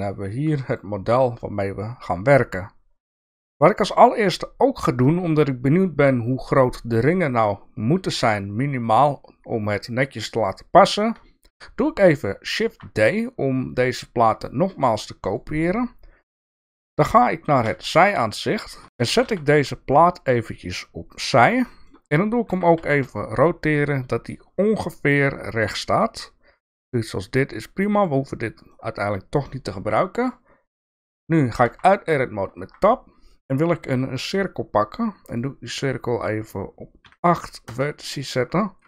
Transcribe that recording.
Dan hebben we hier het model waarmee we gaan werken. Wat ik als allereerste ook ga doen, omdat ik benieuwd ben hoe groot de ringen nou moeten zijn, minimaal, om het netjes te laten passen, doe ik even Shift-D om deze platen nogmaals te kopiëren. Dan ga ik naar het zijaanzicht en zet ik deze plaat eventjes opzij. En dan doe ik hem ook even roteren, dat hij ongeveer recht staat. Dus zoals dit is prima, we hoeven dit uiteindelijk toch niet te gebruiken. Nu ga ik uit Edit Mode met Tab en wil ik een cirkel pakken. En doe die cirkel even op 8 vertices zetten.